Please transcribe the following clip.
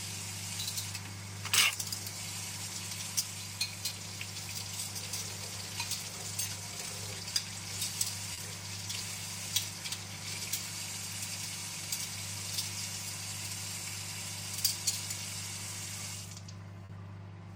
(no speech)